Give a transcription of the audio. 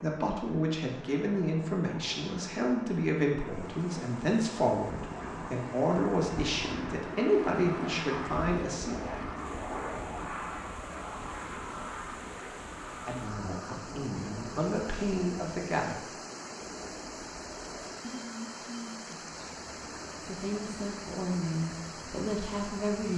The bottle which had given the information was held to be of importance, and thenceforward an order was issued that anybody who should find a secret under pain of the gallows. The famous Ornament, that lived half of every